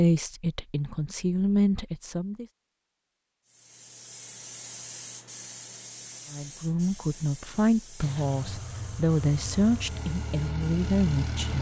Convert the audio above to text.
placed it in concealment at some distance. The bridegroom could not find the horse, though they searched in every direction.